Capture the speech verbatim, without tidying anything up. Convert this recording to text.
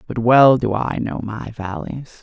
but well do I know my valleys.